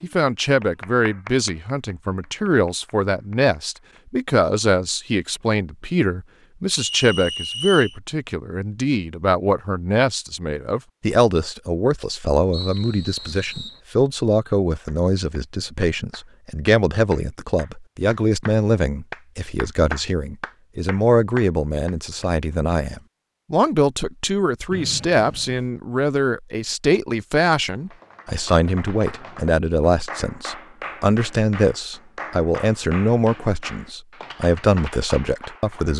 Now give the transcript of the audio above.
He found Chebek very busy hunting for materials for that nest because, as he explained to Peter, Mrs. Chebek is very particular indeed about what her nest is made of. The eldest, a worthless fellow of a moody disposition, filled Sulaco with the noise of his dissipations, and gambled heavily at the club. The ugliest man living, if he has got his hearing, is a more agreeable man in society than I am. Longbill took 2 or 3 steps in rather a stately fashion. I signed him to wait, and added a last sentence. Understand this, I will answer no more questions. I have done with this subject. Off with his